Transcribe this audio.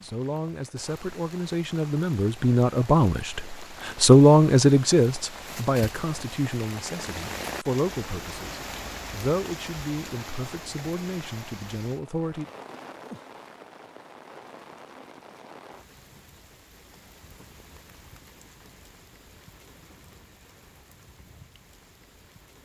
So long as the separate organization of the members be not abolished, so long as it exists by a constitutional necessity for local purposes, though it should be in perfect subordination to the general authority.